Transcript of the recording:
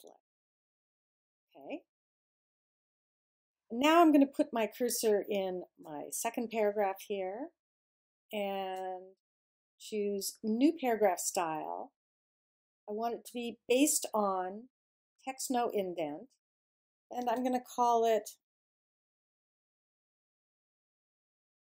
correctly. Okay. Now I'm going to put my cursor in my second paragraph here and choose New Paragraph Style. I want it to be based on text no indent, and I'm going to call it